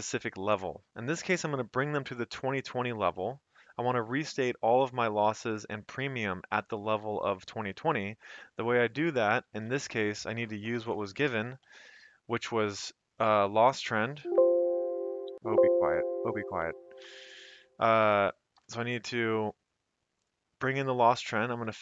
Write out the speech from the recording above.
specific level. In this case, I'm going to bring them to the 2020 level. I want to restate all of my losses and premium at the level of 2020. The way I do that, in this case, I need to use what was given, which was loss trend. Oh, be quiet. Oh, be quiet. So I need to bring in the loss trend. I'm going to